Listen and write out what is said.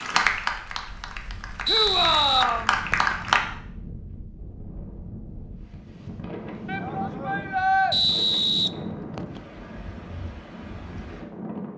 (no speech)